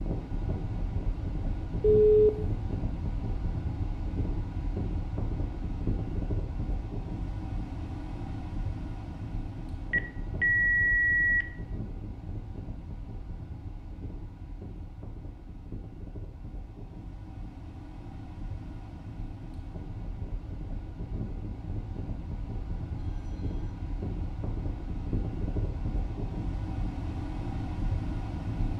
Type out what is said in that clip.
(no speech)